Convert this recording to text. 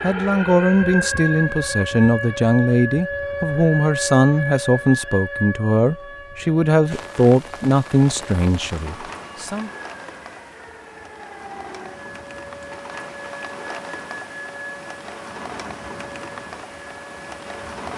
Had Llangorren been still in possession of the young lady, of whom her son has often spoken to her, she would have thought nothing strange of it.